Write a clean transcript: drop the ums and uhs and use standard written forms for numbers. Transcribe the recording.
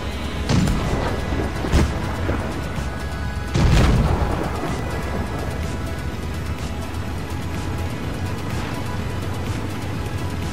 (no speech)